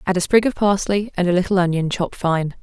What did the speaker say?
Add a sprig of parsley and a little onion chopped fine.